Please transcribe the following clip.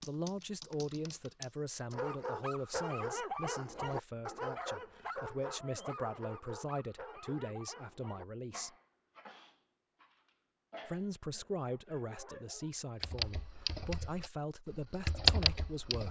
The largest audience that ever assembled at the Hall of Science listened to my first lecture, at which Mr. Bradlow presided, 2 days after my release. Friends prescribed a rest at the seaside for me, but I felt that the best tonic was work.